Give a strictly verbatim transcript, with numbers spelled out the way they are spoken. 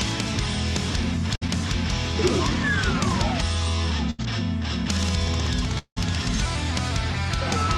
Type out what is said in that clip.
(no speech)